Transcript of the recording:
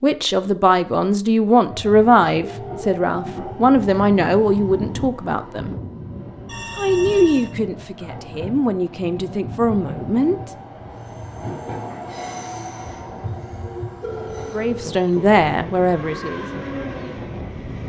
"Which of the bygones do you want to revive?" said Ralph. "One of them I know, or you wouldn't talk about them." "I knew you couldn't forget him when you came to think for a moment." "Gravestone there, wherever it is."